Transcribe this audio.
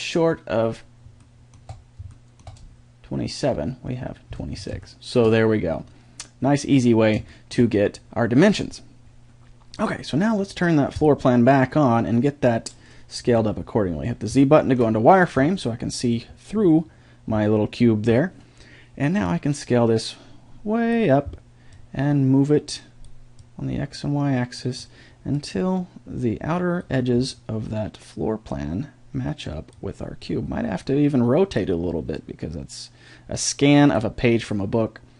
short of 27, we have 26. So there we go. Nice easy way to get our dimensions. Okay, so now let's turn that floor plan back on and get that scaled up accordingly. Hit the Z button to go into wireframe so I can see through my little cube there. And now I can scale this way up and move it on the X and Y axis until the outer edges of that floor plan match up with our cube. Might have to even rotate it a little bit because that's a scan of a page from a book.